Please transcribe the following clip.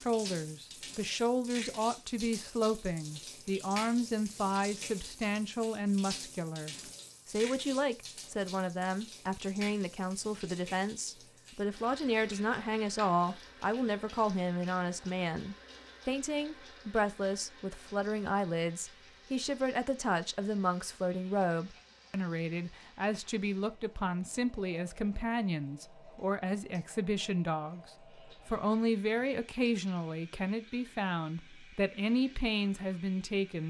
Shoulders. The shoulders ought to be sloping, the arms and thighs substantial and muscular. Say what you like, said one of them, after hearing the counsel for the defense, but if Laudonnière does not hang us all, I will never call him an honest man. Fainting, breathless, with fluttering eyelids, he shivered at the touch of the monk's floating robe, venerated as to be looked upon simply as companions, or as exhibition dogs. For only very occasionally can it be found that any pains have been taken